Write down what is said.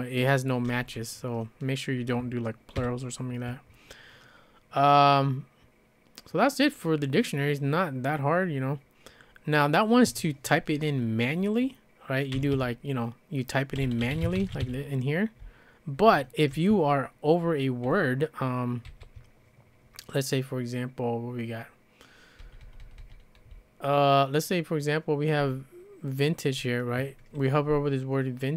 It has no matches, so make sure you don't do like plurals or something like that. So that's it for the dictionary. It's not that hard, you know. Now that one is to type it in manually, right? You do like, you know, you type it in manually like in here. But if you are over a word, let's say for example, what we got? Let's say for example we have vintage here, right? We hover over this word vintage.